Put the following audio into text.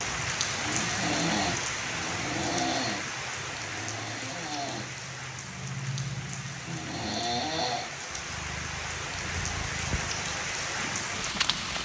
(no speech)